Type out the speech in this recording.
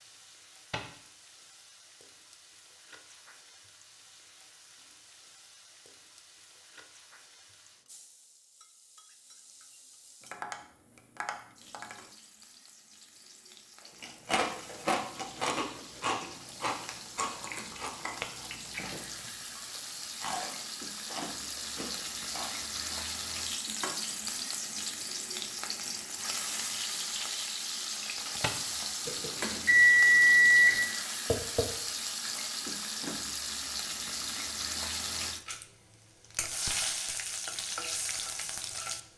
(no speech)